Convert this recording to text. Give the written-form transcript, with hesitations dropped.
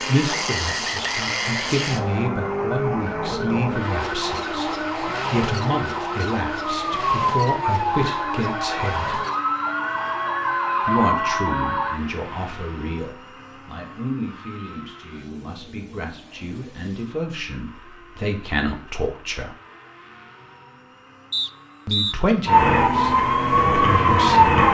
This flight had taken me but 1 week's leave of absence, yet a month elapsed before I quitted Gateshead. You are true, and your offer real. My only feelings to you must be gratitude and devotion. They cannot torture. In 20 years,